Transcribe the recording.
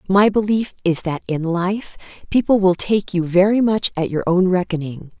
My belief is that in life, people will take you very much at your own reckoning.